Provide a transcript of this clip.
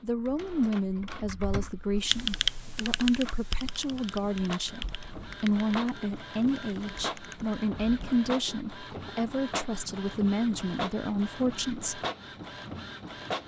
The Roman women, as well as the Grecian, were under perpetual guardianship, and were not at any age, nor in any condition, ever trusted with the management of their own fortunes.